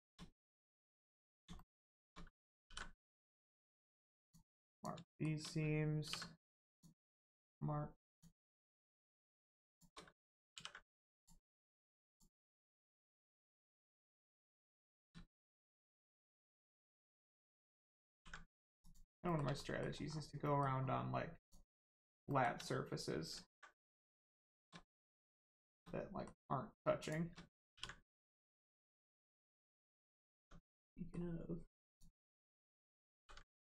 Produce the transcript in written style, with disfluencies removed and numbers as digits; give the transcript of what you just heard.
Mark these seams. Mark. And one of my strategies is to go around on like flat surfaces that like aren't touching. Speaking of,